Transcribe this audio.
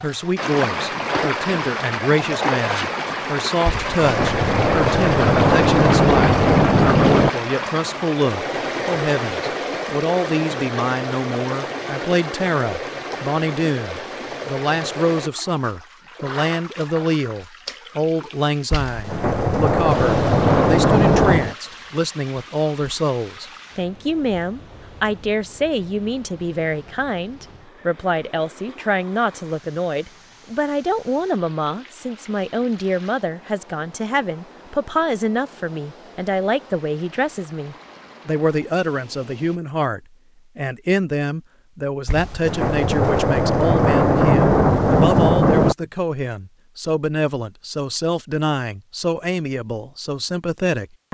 Her sweet voice, her tender and gracious manner, her soft touch, her tender, affectionate smile, her mournful yet trustful look. Oh heavens, would all these be mine no more? I played Tara, Bonnie Doon, the last rose of summer, the land of the leal, old Lang Syne, Lochaber. They stood entranced, listening with all their souls. "Thank you, ma'am. I dare say you mean to be very kind," replied Elsie, trying not to look annoyed. "But I don't want a mamma, since my own dear mother has gone to heaven. Papa is enough for me, and I like the way he dresses me." They were the utterance of the human heart, and in them there was that touch of nature which makes all men kin. Above all, there was the Kohen, so benevolent, so self-denying, so amiable, so sympathetic.